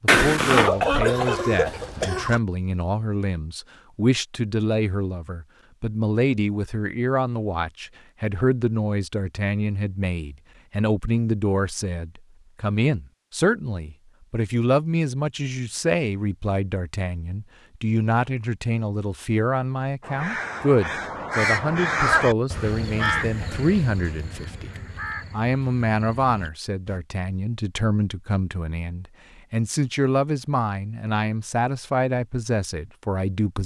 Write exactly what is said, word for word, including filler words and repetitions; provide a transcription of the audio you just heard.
The poor girl, pale as death, and trembling in all her limbs, wished to delay her lover, but Milady, with her ear on the watch, had heard the noise D'Artagnan had made, and opening the door, said, "Come in." "Certainly. But if you love me as much as you say," replied D'Artagnan, "do you not entertain a little fear on my account?" "Good. For the hundred pistoles there remains then three hundred and fifty." "I am a man of honor," said D'Artagnan, determined to come to an end, "and since your love is mine, and I am satisfied I possess it, for I do possess